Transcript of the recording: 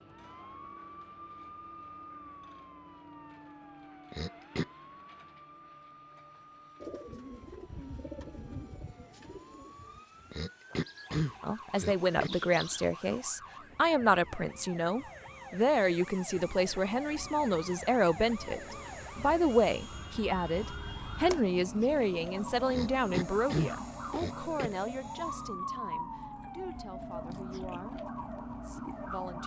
As they went up the grand staircase. I am not a prince, you know. There you can see the place where Henry Smallnose's arrow bent it. By the way, he added, Henry is marrying and settling down in Barovia. Oh, Coronel, you're just in time. Do tell father who you are, volunteered